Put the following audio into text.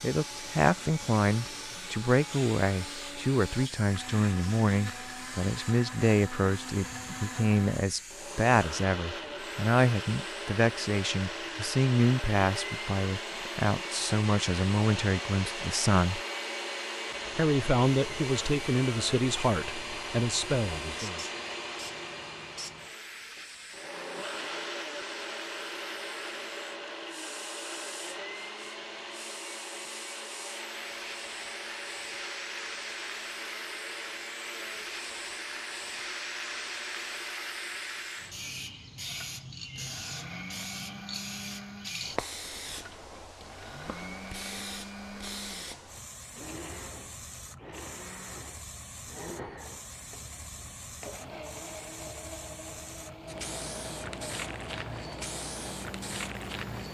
They looked half inclined to break away 2 or 3 times during the morning, but as midday approached, it became as bad as ever, and I had the vexation of seeing noon pass by without so much as a momentary glimpse of the sun. Harry found that he was taken into the city's heart, and his spell was gone.